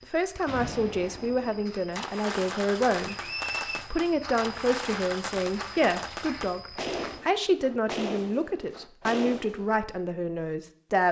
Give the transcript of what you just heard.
The first time I saw Jess, we were having dinner and I gave her a bone, putting it down close to her and saying, "Here, good dog." As she did not even look at it, I moved it right under her nose. Dab!